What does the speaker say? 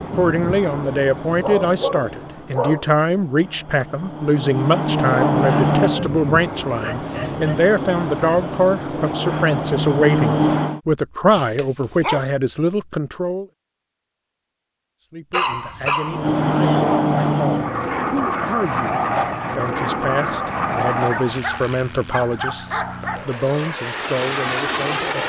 Accordingly, on the day appointed, I started. In due time, reached Peckham, losing much time on a detestable branch line, and there found the dog cart of Sir Francis awaiting, with a cry over which I had as little control. Sleeper in the agony of the night, I called, "Who are you?" Fancies passed. I had no visits from anthropologists. The bones and skull were never shown to